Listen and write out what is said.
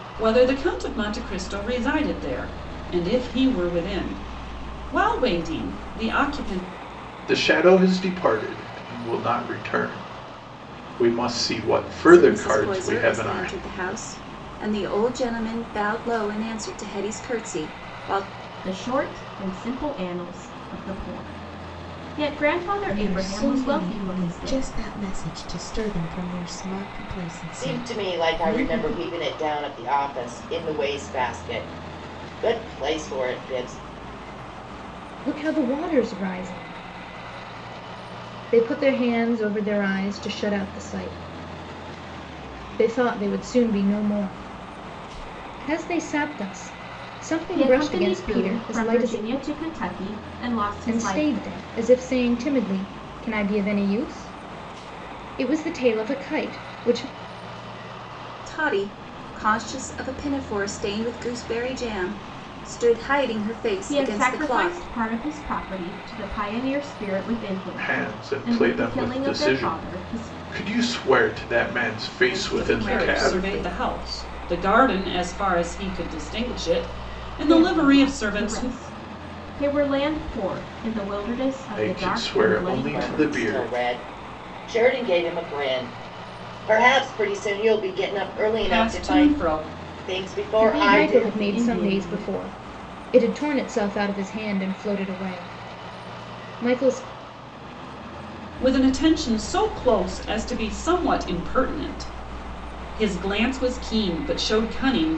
whether the Count of Monte Cristo resided there, and if he were within. While waiting, the occupant... The shadow has departed and will not return. We must see what further cards we have in our... entered the house, and the old gentleman bowed low in answer to Hetty's curtsy, while... The short and simple annals of the poor. Yet Grandfather Abraham was wealthy from his day. Just that message to stir them from their smug complacency. Seemed to me like I remember leaving it down at the office in the wastebasket. Good place for it, Bibbs. Look how the water's rising. They put their hands over their eyes to shut out the sight. They thought they would soon be no more. As they sapped us, something brushed against Peter as light as Virginia to Kentucky and lost his life. And stayed there, as if saying timidly, "Can I be of any use?" It was the tail of a kite, which... Totty, conscious of a pinafore stained with gooseberry jam, stood hiding her face against the cloth. He had sacrificed part of his property to the pioneer spirit within him. Hands and played them with decision. Could you swear to that man's face within the cab? Surveyed the house, the garden as far as he could distinguish it, and the livery of servants who... They were land poor in the wilderness of the dark. They could swear only to the beard. Sheridan gave him a grin. Perhaps pretty soon you'll be getting up early enough to find things before I do. Had made some days before. It had torn itself out of his hand and floated away. Michael's... With an attention so close as to be somewhat impertinent. His glance was keen, but showed cunning